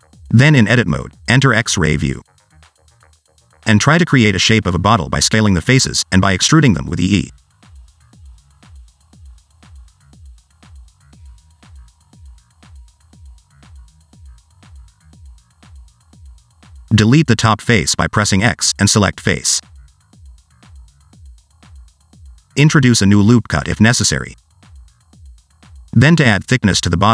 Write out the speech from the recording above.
Then in Edit mode, enter X-ray view. And try to create a shape of a bottle by scaling the faces and by extruding them with EE. Delete the top face by pressing X and select face. Introduce a new loop cut if necessary. Then to add thickness to the bottle,